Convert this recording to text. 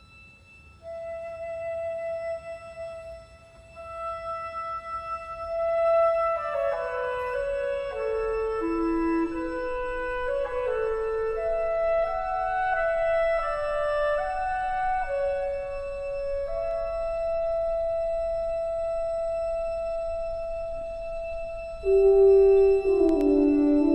(no speech)